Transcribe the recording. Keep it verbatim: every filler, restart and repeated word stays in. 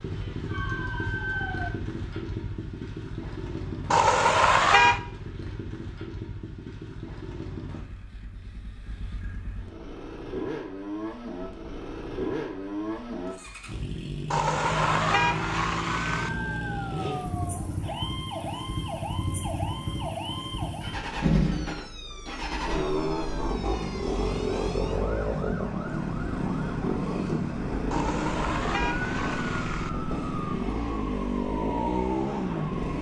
(no speech)